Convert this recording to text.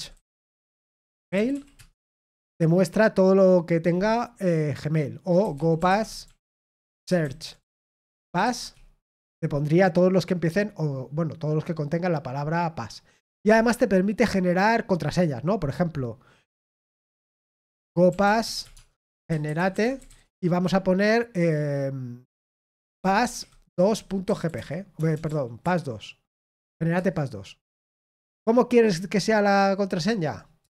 Gmail te muestra todo lo que tenga Gmail. O GoPass Search Pass te pondría todos los que empiecen, o bueno, todos los que contengan la palabra pass. Y además te permite generar contraseñas, ¿no? Por ejemplo, GoPass generate y vamos a poner pass2.gpg, perdón, pass2. Generate pass2. ¿Cómo quieres que sea la contraseña?